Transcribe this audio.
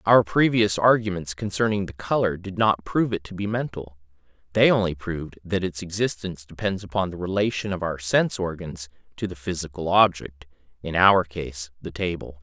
Our previous arguments concerning the color did not prove it to be mental. They only proved that its existence depends upon the relation of our sense organs to the physical object, in our case, the table.